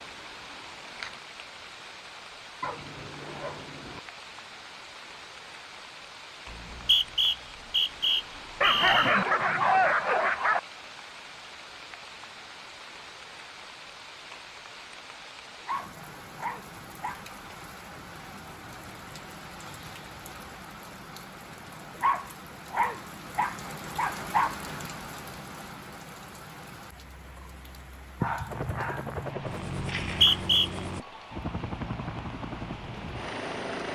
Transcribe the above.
(no speech)